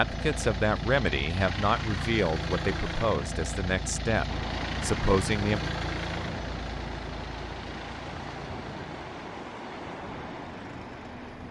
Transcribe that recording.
Advocates of that remedy have not revealed what they proposed as the next step, supposing the